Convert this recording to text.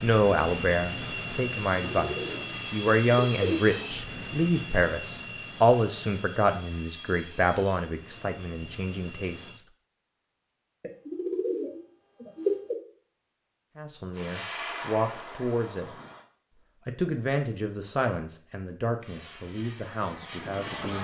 No, Albert, take my advice. You are young and rich. Leave Paris. All is soon forgotten in this great Babylon of excitement and changing tastes. Haslemere walked towards it. I took advantage of the silence and the darkness to leave the house without being